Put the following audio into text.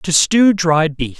To stew dried beef.